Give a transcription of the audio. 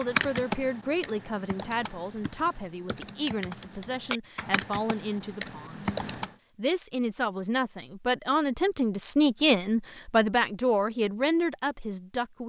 that further appeared greatly coveting tadpoles and top-heavy with the eagerness of possession had fallen into the pond. This in itself was nothing, but on attempting to sneak in by the back door, he had rendered up his duckweed